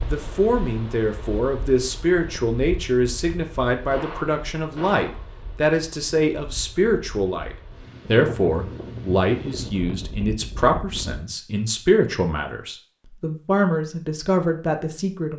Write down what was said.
The forming, therefore, of this spiritual nature is signified by the production of light, that is to say, of spiritual light. Therefore light is used in its proper sense in spiritual matters. The farmers had discovered that the secret